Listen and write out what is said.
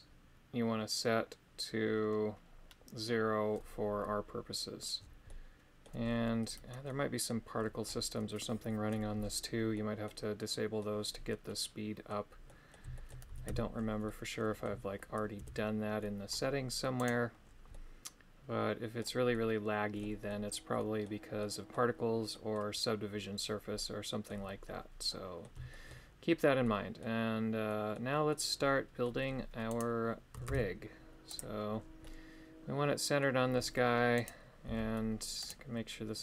you want to set to 0 for our purposes. And there might be some particle systems or something running on this too. You might have to disable those to get the speed up. I don't remember for sure if I've like already done that in the settings somewhere. But if it's really, really laggy, then it's probably because of particles or subdivision surface or something like that. So keep that in mind. And now let's start building our rig. So we want it centered on this guy, and make sure this